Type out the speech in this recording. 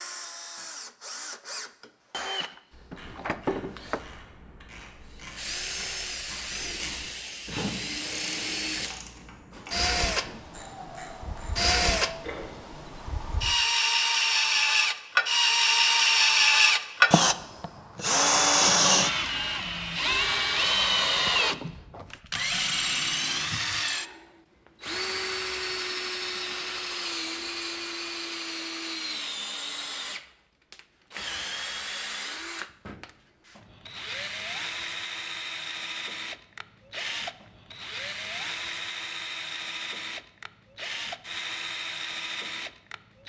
(no speech)